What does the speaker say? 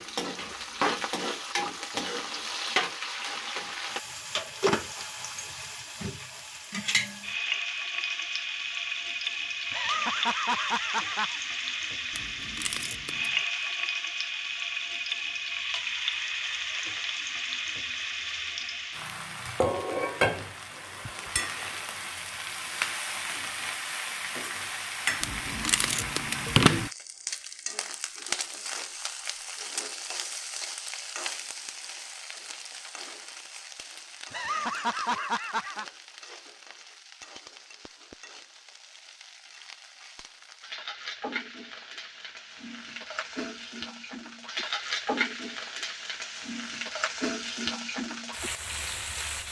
(no speech)